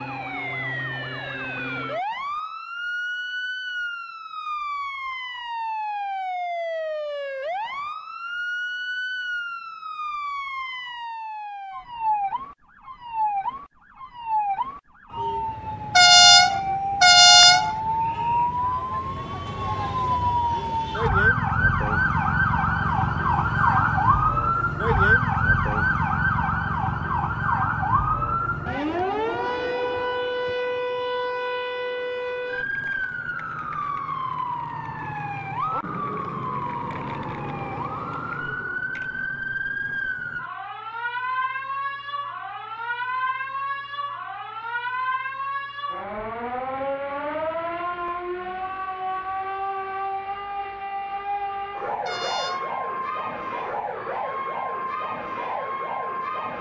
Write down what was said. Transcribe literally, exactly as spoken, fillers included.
(no speech)